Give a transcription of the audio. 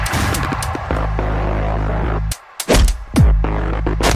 (no speech)